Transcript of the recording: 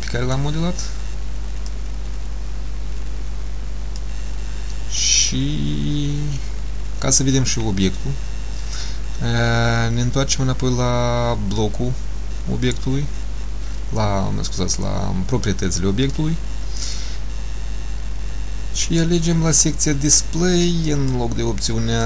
Care l-am modelat. Și ca să vedem și obiectul, ne întoarcem înapoi la blocul obiectului, la proprietățile obiectului și alegem la secția Display în loc de opțiunea